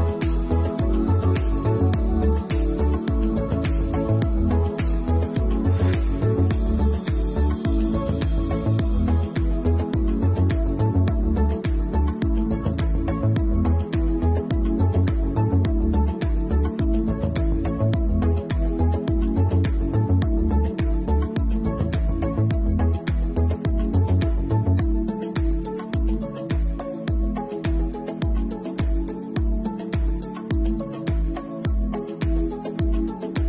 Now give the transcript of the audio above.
(no speech)